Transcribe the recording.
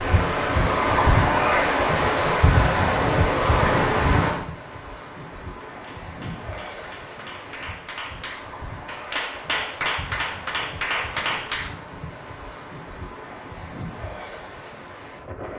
(no speech)